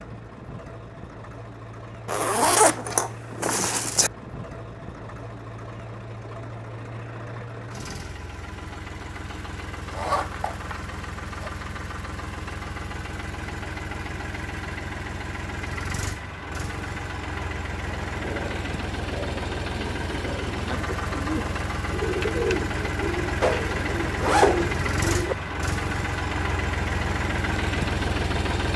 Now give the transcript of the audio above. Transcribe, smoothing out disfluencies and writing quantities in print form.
(no speech)